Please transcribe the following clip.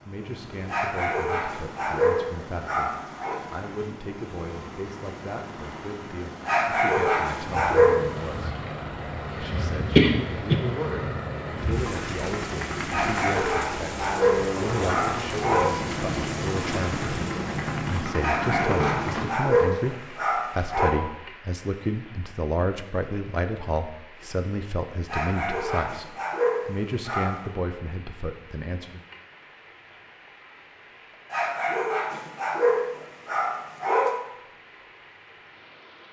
Major scans the boy for hospital and from Bethlehem. I wouldn't take a boy with a face like that for a good deal. You could get from tell where it was. She said she didn't believe a word. Taylor, like he always did, Say, just tell me, is the Colonel angry? Asked Teddy, as looking into the large, brightly lighted hall, he suddenly felt his diminutive size. The Major scanned the boy from head to foot, then answered.